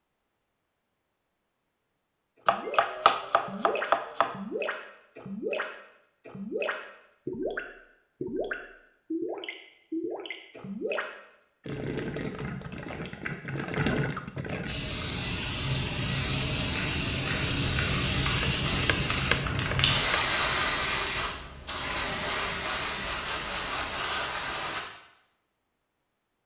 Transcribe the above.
(no speech)